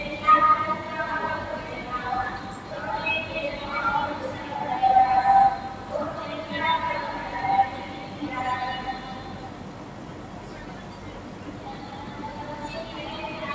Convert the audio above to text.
(no speech)